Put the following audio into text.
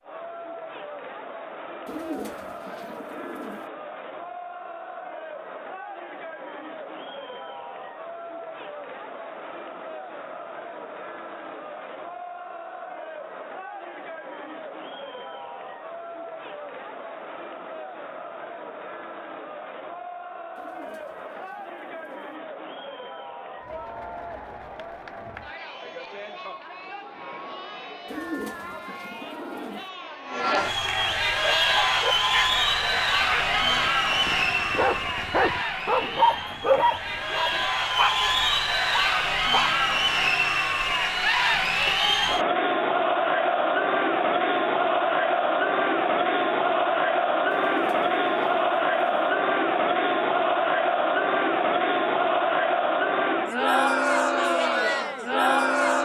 (no speech)